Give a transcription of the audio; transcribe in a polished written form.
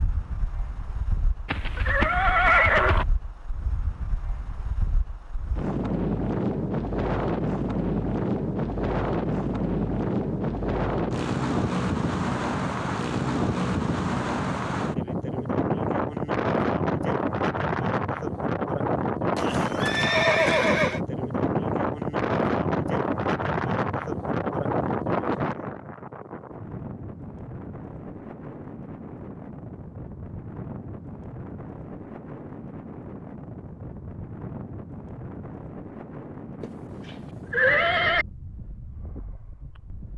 (no speech)